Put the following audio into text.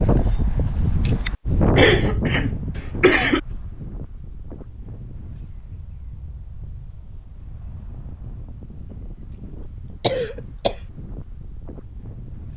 (no speech)